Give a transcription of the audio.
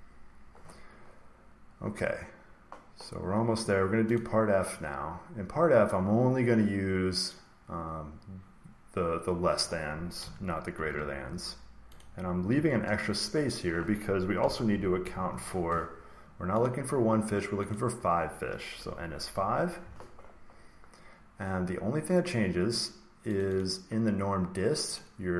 Okay, so we're almost there. We're going to do part F now. In part F, I'm only going to use the less thans, not the greater thans. And I'm leaving an extra space here because we also need to account for, we're not looking for 1 fish, we're looking for 5 fish. So n is 5. And the only thing that changes is in the norm dist, your